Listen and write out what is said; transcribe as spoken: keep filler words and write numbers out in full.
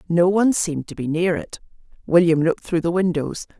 No one seemed to be near it. William looked through the windows,